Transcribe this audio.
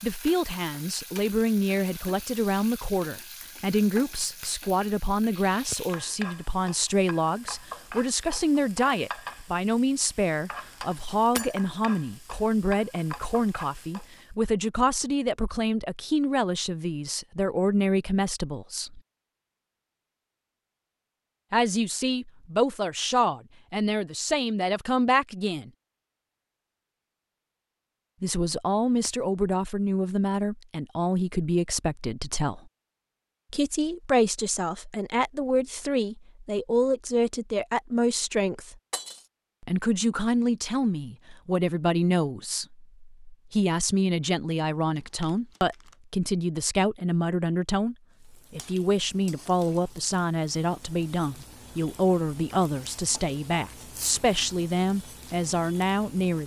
The field hands laboring near had collected around the quarter, and in groups, squatted upon the grass or seated upon stray logs, were discussing their diet, by no means spare, of hog and hominy, cornbread and corn coffee, with a jocosity that proclaimed a keen relish of these, their ordinary comestibles. "As you see, both are shod, and they're the same that have come back again." This was all Mr. Oberdoffer knew of the matter, and all he could be expected to tell. Kitty braced herself, and at the word 3, they all exerted their utmost strength. "And could you kindly tell me what everybody knows?" he asked me in a gently ironic tone. "But," continued the scout in a muttered undertone, "if you wish me to follow up the sign as it ought to be done, you'll order the others to stay back, especially them as are now nearer